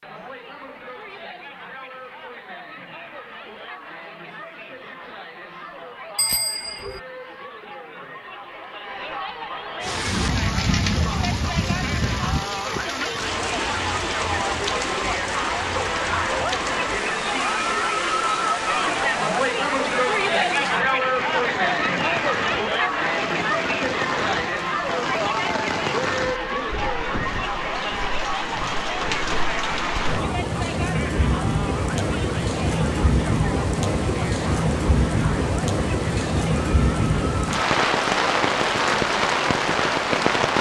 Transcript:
(no speech)